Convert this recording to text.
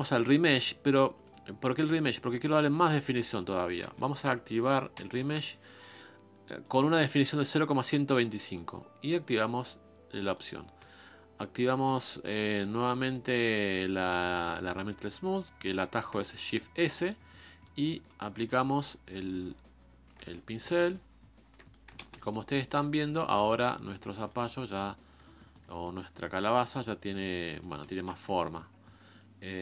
Vamos al remesh, pero ¿por qué el remesh? Porque quiero darle más definición todavía. Vamos a activar el remesh con una definición de 0,125 y activamos la opción. Activamos nuevamente la herramienta Smooth, que el atajo es Shift S, y aplicamos el pincel. Como ustedes están viendo, ahora nuestro zapallo ya, o nuestra calabaza ya tiene, bueno, tiene más forma.